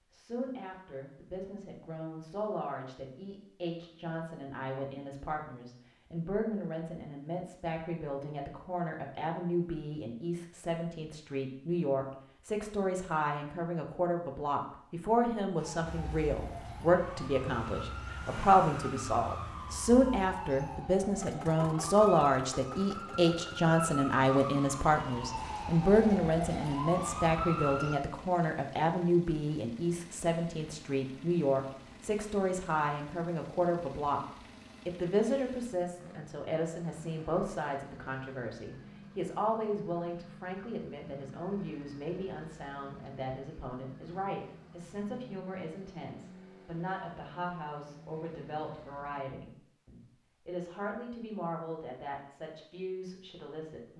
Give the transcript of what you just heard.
Soon after, the business had grown so large that E.H. Johnson and I went in as partners, and Bergman rented an immense factory building at the corner of Avenue B and East 17th Street, New York, 6 stories high and covering a quarter of a block. Before him was something real, work to be accomplished, a problem to be solved. Soon after, the business had grown so large that E.H. Johnson and I went in as partners, and Bergman rented an immense factory building at the corner of Avenue B and East 17th Street, New York, 6 stories high and covering a quarter of a block. If the visitor persists until Edison has seen both sides of the controversy, he is always willing to frankly admit that his own views may be unsound and that his opponent is right. His sense of humor is intense, but not of the hothouse, overdeveloped variety. It is hardly to be marveled at that such views should elicit